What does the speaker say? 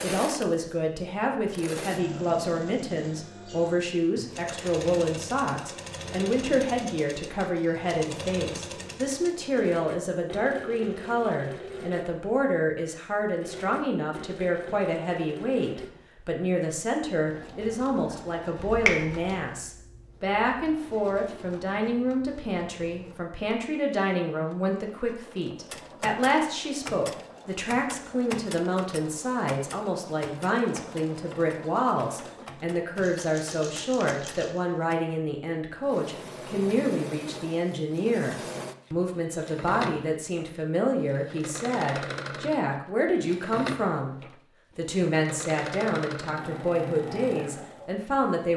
It also is good to have with you heavy gloves or mittens, overshoes, extra woolen socks, and winter headgear to cover your head and face. This material is of a dark green color, and at the border is hard and strong enough to bear quite a heavy weight, but near the center it is almost like a boiling mass. Back and forth from dining room to pantry, from pantry to dining room went the quick feet. At last she spoke. The tracks cling to the mountain sides, almost like vines cling to brick walls, and the curves are so short that one riding in the end coach can nearly reach the engineer. Movements of the body that seemed familiar, he said, "Jack, where did you come from?" The two men sat down and talked of boyhood days and found that they